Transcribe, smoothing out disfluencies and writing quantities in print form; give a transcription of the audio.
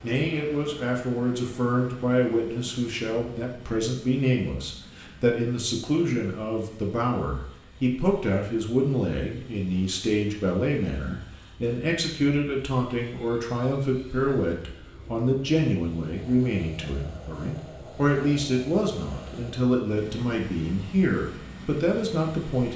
Nay, it was afterwards affirmed by a witness who shall at present be nameless, that in the seclusion of the Bower he poked out his wooden leg, in the stage ballet manner, and executed a taunting or triumphant pirouette on the genuine leg remaining to him, or at least it was not until it led to my being here. But that is not the point